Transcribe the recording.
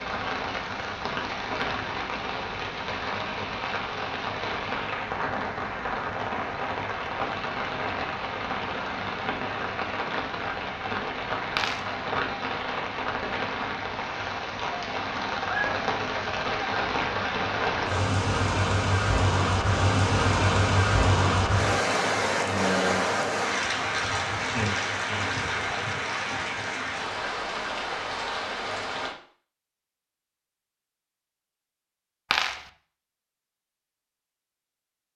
(no speech)